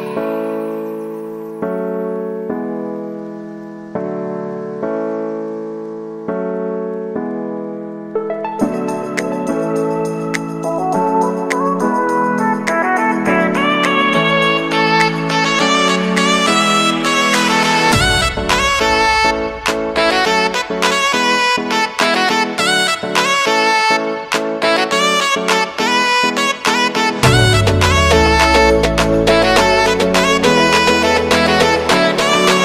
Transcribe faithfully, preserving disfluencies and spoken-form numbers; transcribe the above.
(no speech)